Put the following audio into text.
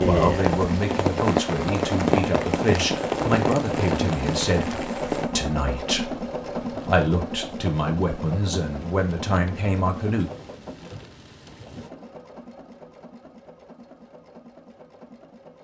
While they were making the boats ready to eat up the fish, my brother came to me and said, "Tonight." I looked to my weapons, and when the time came, our canoe